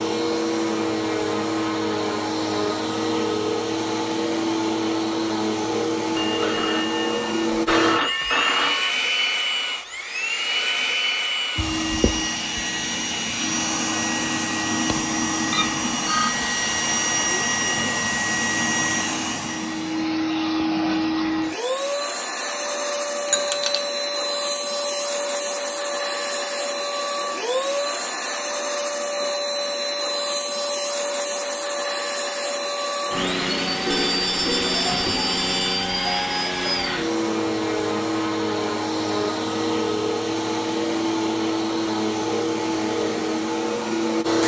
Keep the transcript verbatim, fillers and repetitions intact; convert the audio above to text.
(no speech)